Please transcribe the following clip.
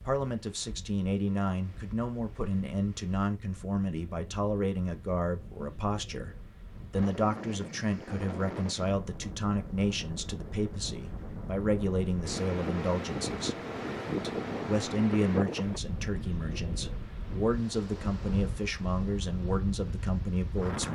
Parliament of 1689 could no more put an end to nonconformity by tolerating a garb or a posture than the Doctors of Trent could have reconciled the Teutonic nations to the papacy by regulating the sale of indulgences. West India merchants and Turkey merchants, wardens of the Company of Fishmongers and wardens of the Company of Goldsmiths,